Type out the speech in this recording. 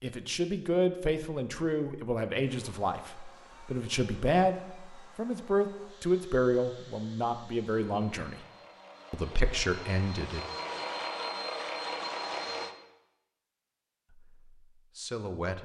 If it should be good, faithful, and true, it will have ages of life. But if it should be bad, from its birth to its burial will not be a very long journey. The picture ended. Silhouette